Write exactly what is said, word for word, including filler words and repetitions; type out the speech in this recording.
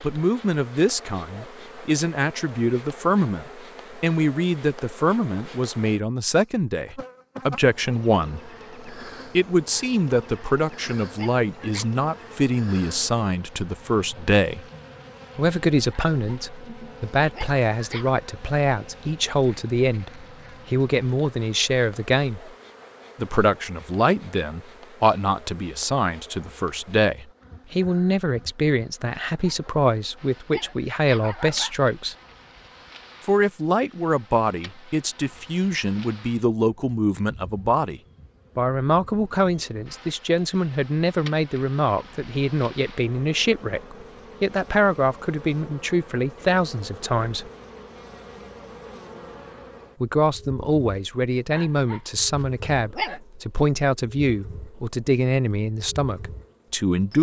But movement of this kind is an attribute of the firmament, and we read that the firmament was made on the second day. Objection one. It would seem that the production of light is not fittingly assigned to the first day. However good his opponent, the bad player has the right to play out each hole to the end. He will get more than his share of the game. The production of light, then, ought not to be assigned to the first day. He will never experience that happy surprise with which we hail our best strokes. For if light were a body, its diffusion would be the local movement of a body. By a remarkable coincidence, this gentleman had never made the remark that he had not yet been in a shipwreck. Yet that paragraph could have been written truthfully thousands of times. We grasp them always, ready at any moment to summon a cab, to point out a view, or to dig an enemy in the stomach. To endure